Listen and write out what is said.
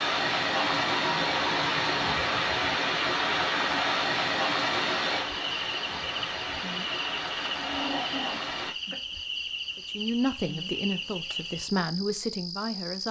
But she knew nothing of the inner thoughts of this man who was sitting by her as